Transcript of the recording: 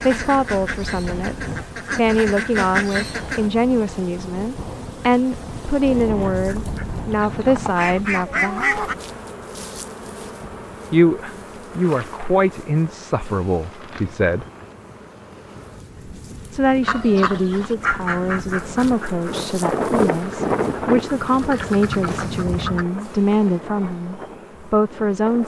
They squabbled for some minutes, Fanny looking on with ingenuous amusement, and putting in a word, now for this side, now for that. You are quite insufferable, she said. So that he should be able to use its powers with some approach to that coolness, which the complex nature of the situation demanded from him, both for his own